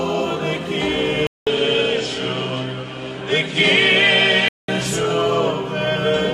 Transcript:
(no speech)